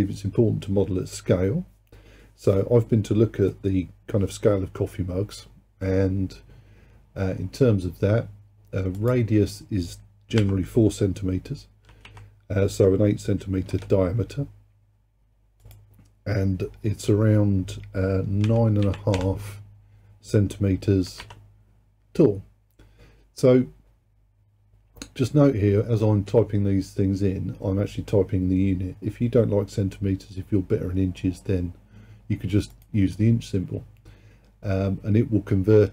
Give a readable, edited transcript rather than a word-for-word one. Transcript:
It's important to model at scale. So I've been to look at the kind of scale of coffee mugs, and in terms of that, radius is generally 4 centimeters, so an 8 centimeter diameter, and it's around 9.5 centimeters tall. So just note here, as I'm typing these things in, I'm actually typing the unit. If you don't like centimeters, if you're better in inches, then you could just use the inch symbol, and it will convert